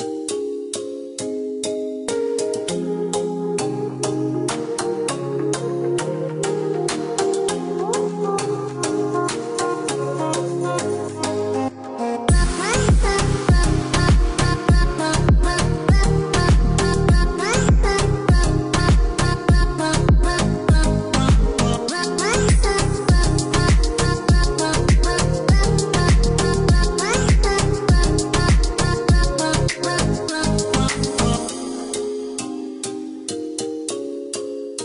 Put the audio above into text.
(no speech)